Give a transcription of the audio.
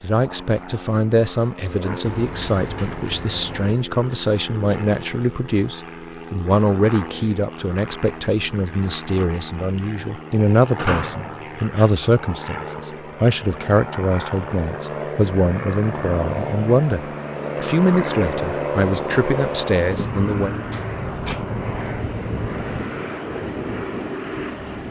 Did I expect to find there some evidence of the excitement which this strange conversation might naturally produce, in one already keyed up to an expectation of the mysterious and unusual? In another person, in other circumstances, I should have characterized her glance as one of inquiry and wonder. A few minutes later, I was tripping upstairs in the